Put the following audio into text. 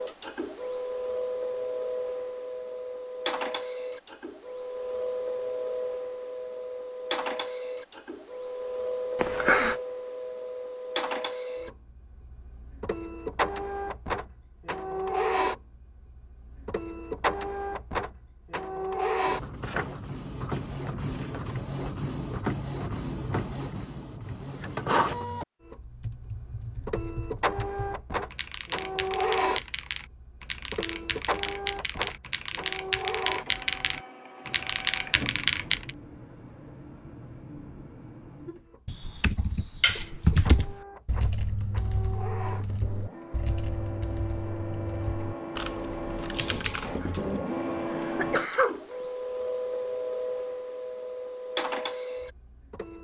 (no speech)